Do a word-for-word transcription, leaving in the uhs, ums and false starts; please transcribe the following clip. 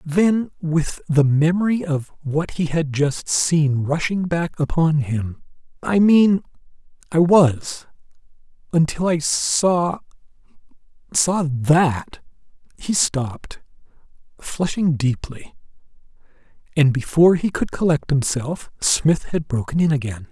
Then, with the memory of what he had just seen rushing back upon him, I mean, I was, until I saw, saw that, he stopped, flushing deeply. And before he could collect himself, Smith had broken in again.